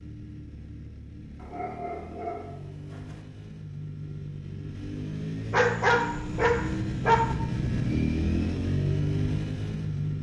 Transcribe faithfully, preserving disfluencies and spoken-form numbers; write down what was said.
(no speech)